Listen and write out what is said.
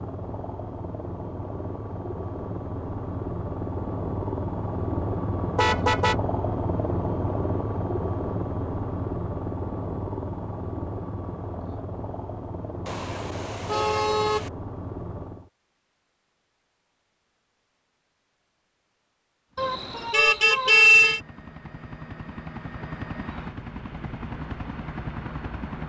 (no speech)